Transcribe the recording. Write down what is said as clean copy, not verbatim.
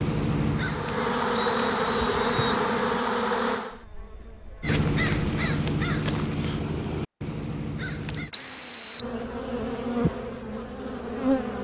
(no speech)